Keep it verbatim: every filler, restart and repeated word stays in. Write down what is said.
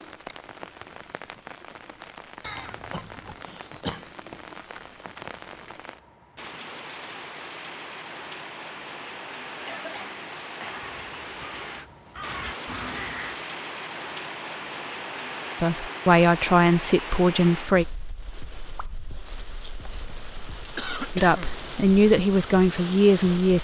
The way I try and set poor Jim free. Up and knew that he was going for years and years